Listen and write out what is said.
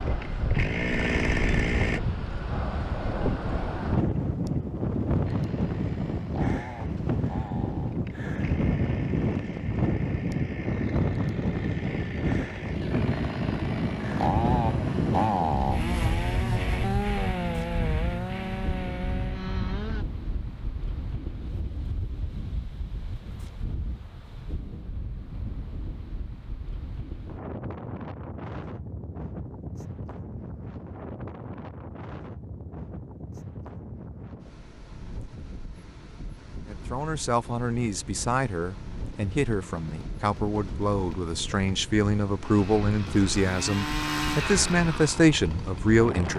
Thrown herself on her knees beside her and hid her from me. Cowperwood glowed with a strange feeling of approval and enthusiasm at this manifestation of real interest.